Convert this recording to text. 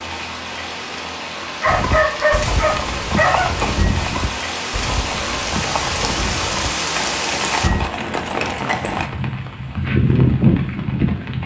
(no speech)